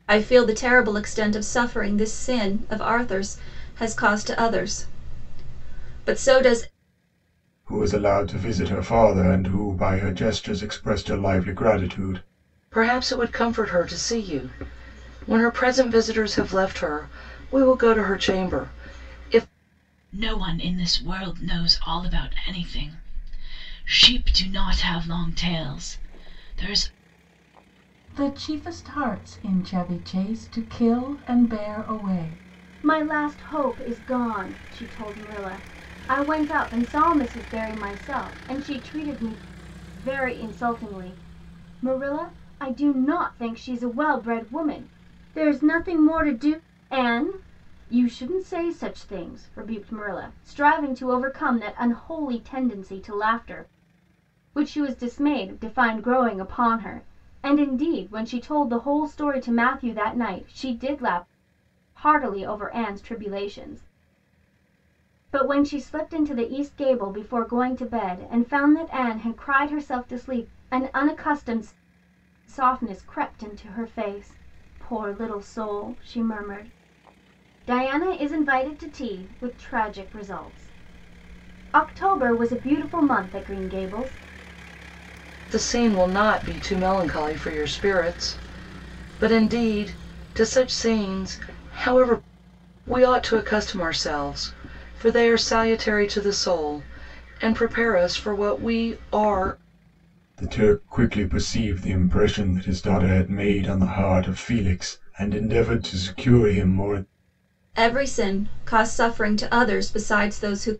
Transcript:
I feel the terrible extent of suffering this sin of Arthur's has caused to others. But so does... Who was allowed to visit her father, and who, by her gestures, expressed her lively gratitude. Perhaps it would comfort her to see you. When her present visitors have left her, we will go to her chamber. If... No one in this world knows all about anything. Sheep do not have long tails. There's... The chiefest hearts in Chevy Chase to kill and bear away. My last hope is gone, she told Marilla. I went up and saw Mrs. Barry myself, and she treated me very insultingly. Marilla, I do not think she's a well-bred woman. There's nothing more to do. Anne, you shouldn't say such things, rebuked Marilla, striving to overcome that unholy tendency to laughter, which she was dismayed to find growing upon her. And indeed, when she told the whole story to Matthew that night, she did laugh heartily over Anne's tribulations. But when she slipped into the east gable before going to bed and found that Anne had cried herself to sleep, an unaccustomed softness crept into her face. Poor little soul, she murmured. Diana is invited to tea, with tragic results. October was a beautiful month at Green Gables. The scene will not be too melancholy for your spirits. But indeed, to such scenes, however, we ought to accustom ourselves, for they are salutary to the soul, and prepare us for what we are. The Turk quickly perceived the impression that his daughter had made on the heart of Felix, and endeavored to secure him more. Every sin caused suffering to others besides those who